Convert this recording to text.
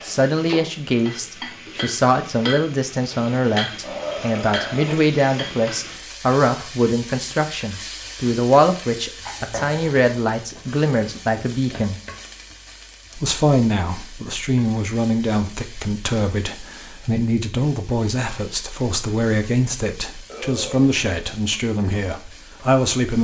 Suddenly as she gazed, she saw at some little distance on her left, and about midway down the cliff, a rough wooden construction, through the wall of which a tiny red light glimmered like a beacon. It was fine now, but the stream was running down thick and turbid, and it needed all the boys' efforts to force the wherry against it. Just from the shed and strew them here. I will sleep in